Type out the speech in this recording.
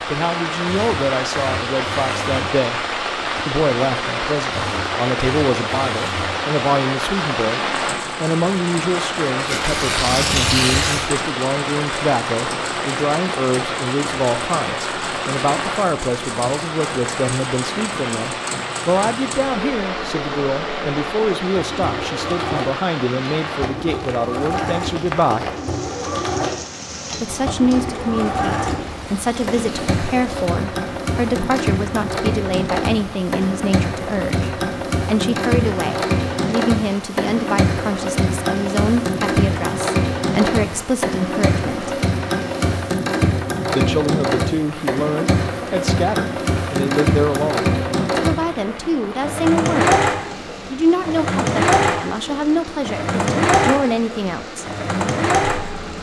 But how did you know that I saw a red fox that day? The boy laughed unpleasantly. On the table was a Bible, and a volume of Swedenborg, and among the usual strings of pepper pods and beans and twisted long green tobacco were drying herbs and roots of all kinds, and about the fireplace were bottles of liquids that had been sweet from them. "Well, I'll get down here," said the girl, and before his wheel stopped, she slid from behind him and made for the gate without a word of thanks or goodbye. With such news to communicate, and such a visit to prepare for, her departure was not to be delayed by anything in his nature to urge, and she hurried away, leaving him to the undivided consciousness of his own happy address, and her explicit encouragement. The children of the two, he learned, had scattered, and they lived there alone. To provide them, too, without saying a word. You do not know how pleasure I am. I shall have no pleasure at this, nor in anything else.